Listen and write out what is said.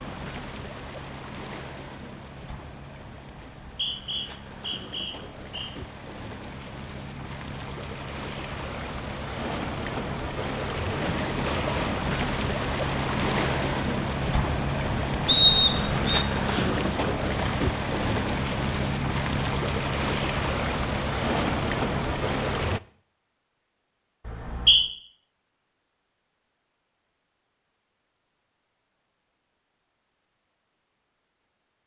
(no speech)